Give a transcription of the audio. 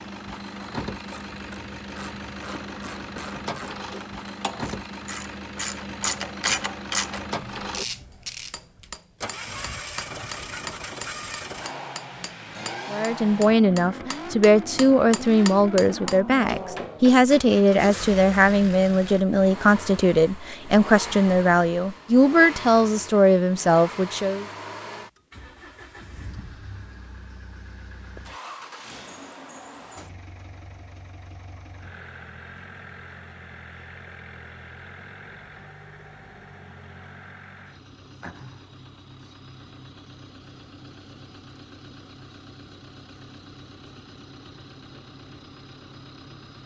Large and buoyant enough to bear 2 or 3 mulgars with their bags. He hesitated as to their having been legitimately constituted, and questioned their value. Gilbert tells a story of himself which shows